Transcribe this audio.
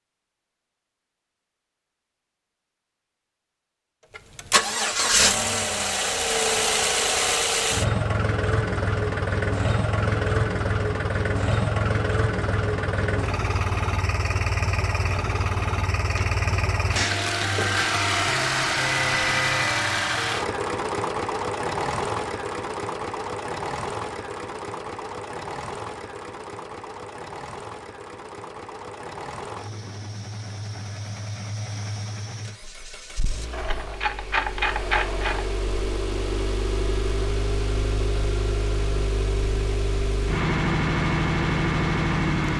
(no speech)